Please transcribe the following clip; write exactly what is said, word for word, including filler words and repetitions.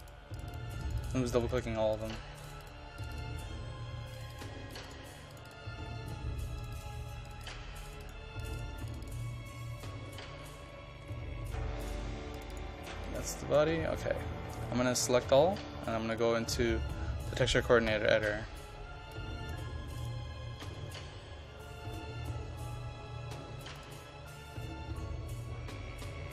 I'm just double clicking all of them. That's the body. Okay. I'm gonna select all, and I'm gonna go into the texture coordinator editor.